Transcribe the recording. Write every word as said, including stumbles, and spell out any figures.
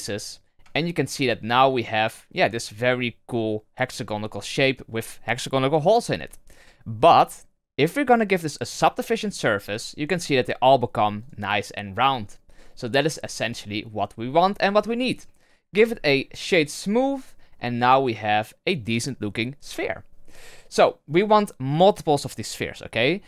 And you can see that now we have, yeah, this very cool hexagonal shape with hexagonal holes in it. But if we're gonna give this a subdivision surface, you can see that they all become nice and round. So that is essentially what we want and what we need. Give it a shade smooth, and now we have a decent looking sphere. So we want multiples of these spheres, okay?